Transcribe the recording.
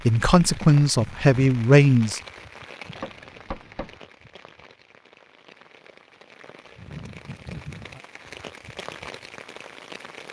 in consequence of heavy rains.